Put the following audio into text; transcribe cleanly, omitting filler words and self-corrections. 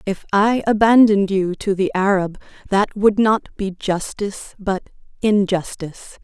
If I abandoned you to the Arab, that would not be justice, but injustice.